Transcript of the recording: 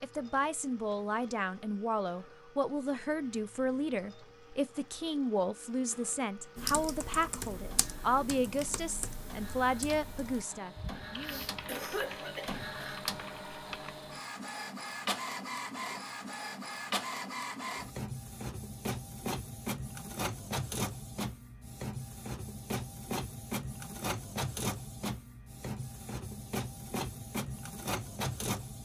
If the bison bull lie down and wallow, what will the herd do for a leader? If the king wolf lose the scent, how will the pack hold it? I'll be Augustus, and Pelagia Augusta.